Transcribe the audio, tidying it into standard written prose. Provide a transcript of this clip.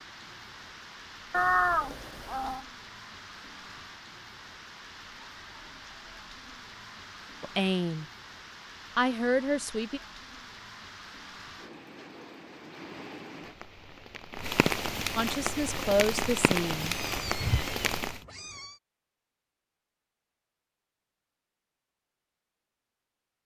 Aim. I heard her sweeping. Consciousness closed the scene.